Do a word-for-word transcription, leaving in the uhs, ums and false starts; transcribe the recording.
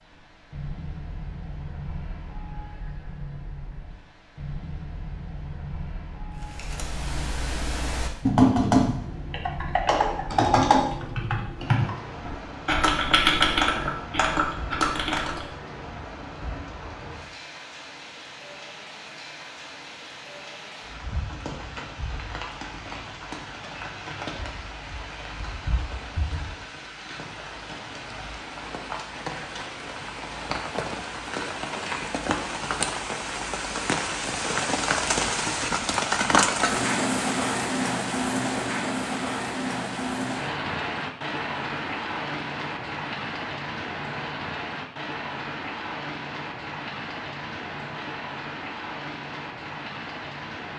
(no speech)